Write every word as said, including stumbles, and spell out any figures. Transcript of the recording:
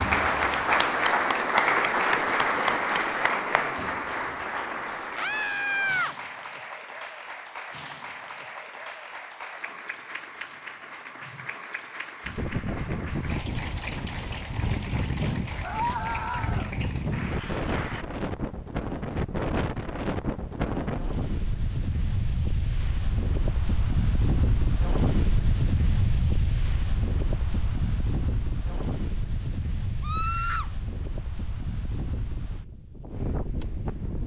(no speech)